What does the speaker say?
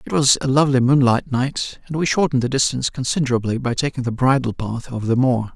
It was a lovely moonlight night, and we shortened the distance considerably by taking the bridle path over the moor.